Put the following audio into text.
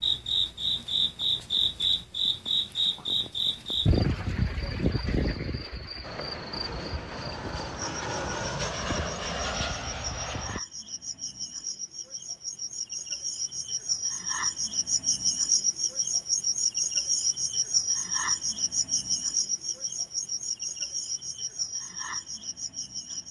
(no speech)